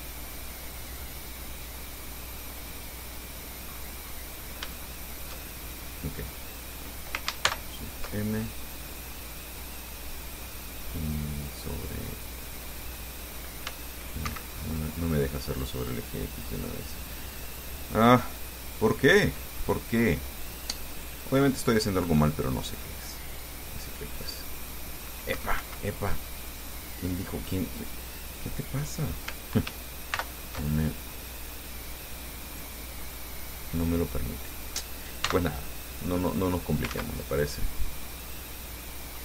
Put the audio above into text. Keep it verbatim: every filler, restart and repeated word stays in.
Ok, m sobre no, no me deja hacerlo sobre el eje X de una vez. Ah, ¿por qué? ¿Por qué? Obviamente estoy haciendo algo mal, pero no sé qué es. Así que pues, epa, epa. ¿Quién dijo quién? ¿Qué te pasa? No me, no me lo permite. Pues nada, no, no, no nos compliquemos, me parece.